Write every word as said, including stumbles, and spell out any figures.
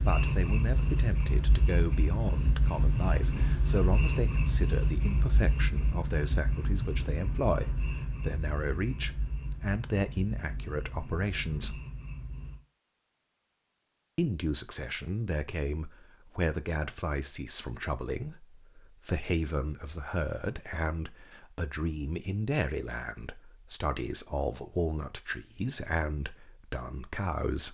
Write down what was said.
But they will never be tempted to go beyond common life, so long as they consider the imperfection of those faculties which they employ, their narrow reach, and their inaccurate operations. In due succession there came Where the Gadflies Cease from Troubling, The Haven of the Herd, and A Dream in Dairyland, studies of walnut trees and dun cows.